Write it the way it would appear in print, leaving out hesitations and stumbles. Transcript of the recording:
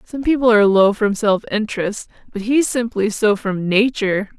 Some people are low from self-interest, but he's simply so from nature.